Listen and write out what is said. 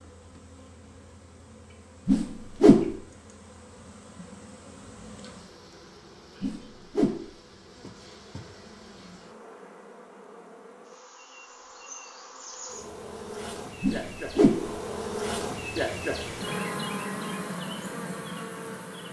Yeah.